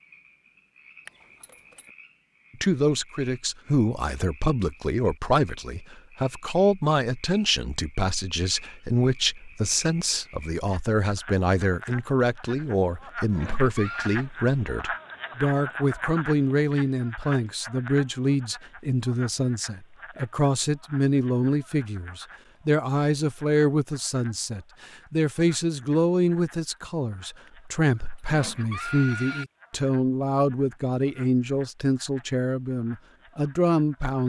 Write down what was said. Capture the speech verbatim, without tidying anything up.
To those critics who, either publicly or privately, have called my attention to passages in which the sense of the author has been either incorrectly or imperfectly rendered. Dark with crumbling railing and planks, the bridge leads into the sunset. Across it, many lonely figures, their eyes aflare with the sunset, their faces glowing with its colors, tramp past me through the tone loud with gaudy angels, tinsel cherubim. A drum pounds